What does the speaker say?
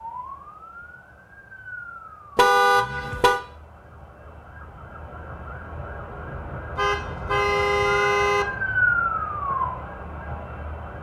(no speech)